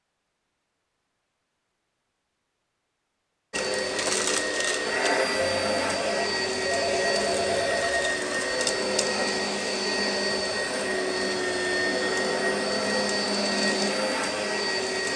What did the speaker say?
(no speech)